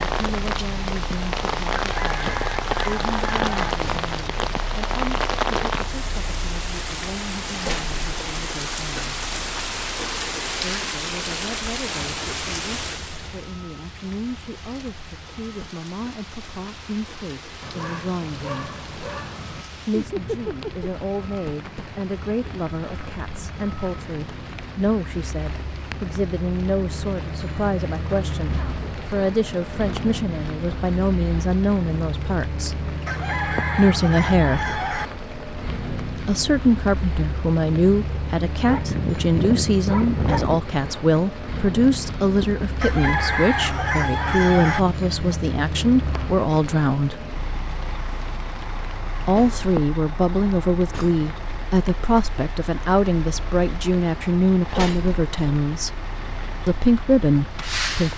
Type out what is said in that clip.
Kilowatt hour using technology project, urging bagaimana dengan unethical capability aglayang hinahinay hukong legal standards. Thursday was a red letter day for Edith, where in the afternoon she always took tea with Mama and Papa in state in the drawing room. Miss G is an old maid and a great lover of cats and poultry. No, she said, exhibiting no sort of surprise at my question, for a dish of French missionary was by no means unknown in those parts. Nursing a hare. A certain carpenter whom I knew had a cat which in due season, as all cats will, produced a litter of kittens which, very cruel and thoughtless was the action, were all drowned. All three were bubbling over with glee at the prospect of an outing this bright June afternoon upon the River Thames. The pink ribbon,